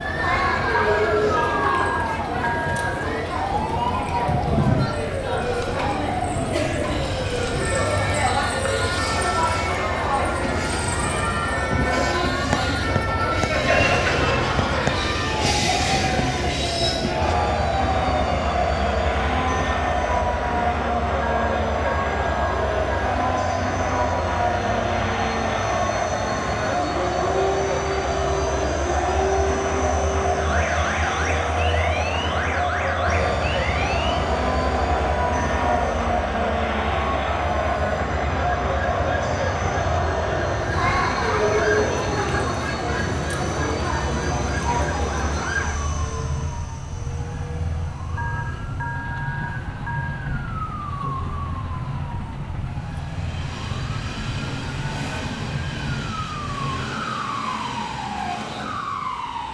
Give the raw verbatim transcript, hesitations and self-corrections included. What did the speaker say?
(no speech)